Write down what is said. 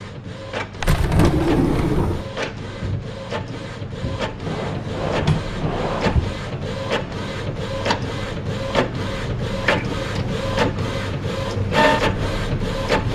(no speech)